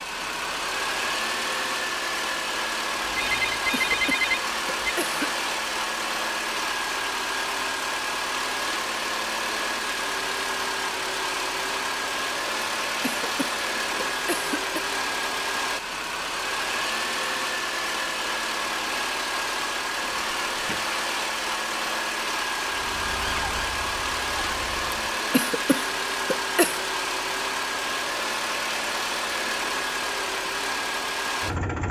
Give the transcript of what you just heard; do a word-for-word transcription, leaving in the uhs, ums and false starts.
(no speech)